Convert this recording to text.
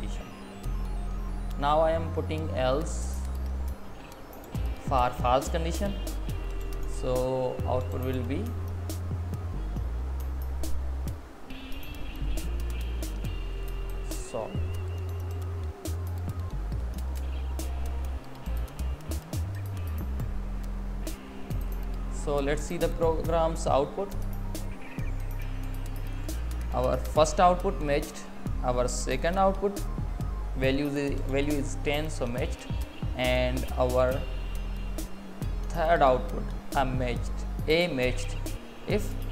Now I am putting else for false condition, so output will be solved. So let's see the program's output. Our first output matched, our second output value is 10, so matched, and our third output A matched if